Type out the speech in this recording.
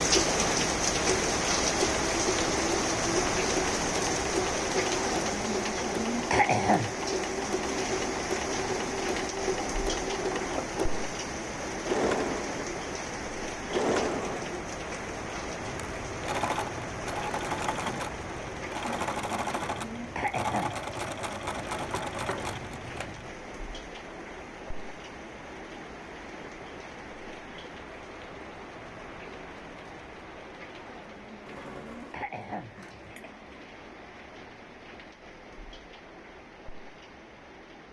(no speech)